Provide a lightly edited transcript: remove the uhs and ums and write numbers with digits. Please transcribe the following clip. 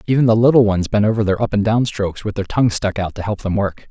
Even the little ones bent over their up and down strokes with their tongues stuck out to help them work.